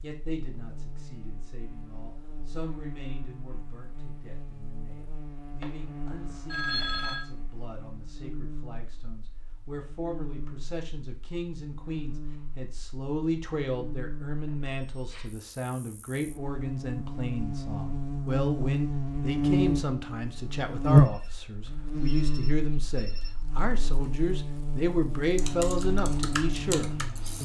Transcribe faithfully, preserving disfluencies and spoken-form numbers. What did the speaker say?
Yet they did not succeed in saving all. Some remained and were burnt to death in the nave, leaving unseemly spots of blood on the sacred flagstones where formerly processions of kings and queens had slowly trailed their ermine mantles to the sound of great organs and plain song. Well, when they came sometimes to chat with our officers, we used to hear them say, "Our soldiers, they were brave fellows enough to be sure,